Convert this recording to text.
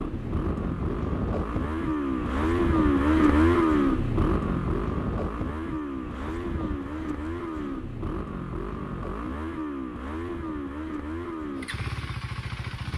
(no speech)